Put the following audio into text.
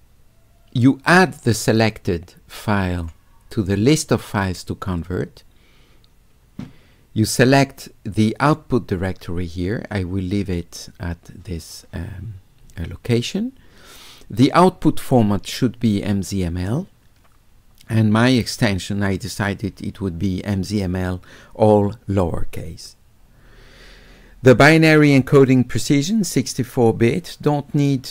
you add the selected file to the list of files to convert. You select the output directory here. I will leave it at this location. The output format should be MZML, and my extension, I decided it would be MZML all lowercase. The binary encoding precision, 64-bit, don't need